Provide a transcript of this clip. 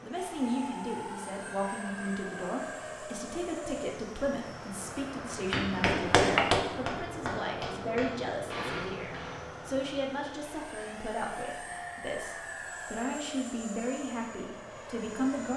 The best thing you can do, he said, walking with me to the door, is to take a ticket to Plymouth and speak to the station master there. But the prince's wife was very jealous as a dear, so she had much to suffer and put out with this. But I should be very happy to become the guardian